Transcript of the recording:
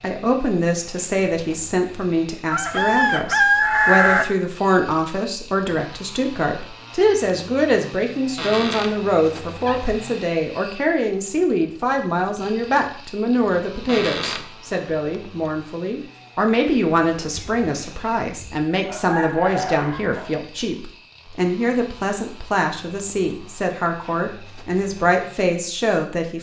I open this to say that he sent for me to ask your address, whether through the Foreign Office or direct to Stuttgart. 'Tis as good as breaking stones on the road for 4 a day, or carrying seaweed 5 miles on your back to manure the potatoes, said Billy mournfully. Or maybe you wanted to spring a surprise and make some of the boys down here feel cheap. And hear the pleasant plash of the sea, said Harcourt, and his bright face showed that he